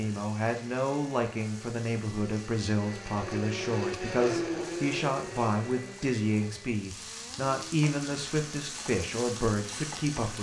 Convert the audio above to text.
Nemo had no liking for the neighborhood of Brazil's popular shores because he shot by with dizzying speed. Not even the swiftest fish or birds could keep up with him.